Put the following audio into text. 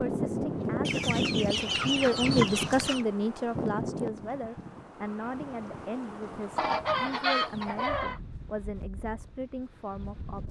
persisting as quietly as if he were only discussing the nature of last year's weather and nodding at the end with his usual amenity was an exasperating form of